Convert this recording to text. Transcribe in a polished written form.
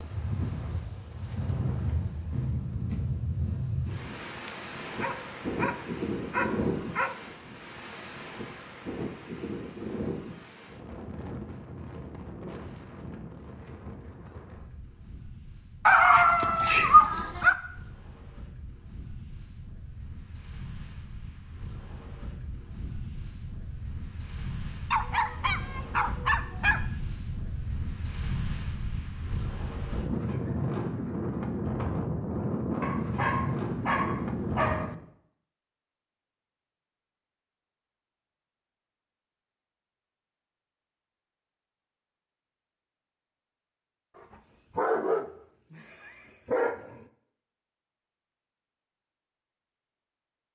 (no speech)